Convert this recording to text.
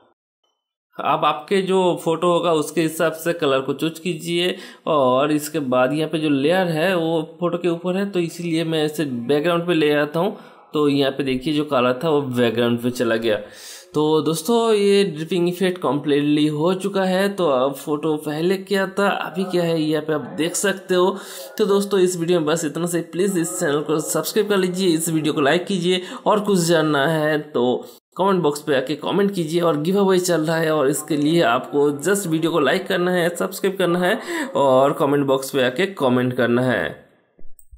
अब आपके जो फोटो होगा उसके हिसाब से कलर को चूज कीजिए और इसके बाद यहाँ पे जो लेयर है वो फोटो के ऊपर है, तो इसीलिए मैं इसे बैकग्राउंड पे ले आता हूँ। तो यहाँ पे देखिए जो काला था वो बैकग्राउंड पे चला गया। तो दोस्तों ये ड्रिपिंग इफेक्ट कम्प्लीटली हो चुका है। तो अब फोटो पहले क्या था अभी क्या है यहाँ पे आप देख सकते हो। तो दोस्तों इस वीडियो में बस इतना से, प्लीज़ इस चैनल को सब्सक्राइब कर लीजिए, इस वीडियो को लाइक कीजिए और कुछ जानना है तो कमेंट बॉक्स पे आके कमेंट कीजिए। और गिव अवे चल रहा है और इसके लिए आपको जस्ट वीडियो को लाइक करना है, सब्सक्राइब करना है और कमेंट बॉक्स पे आके कमेंट करना है।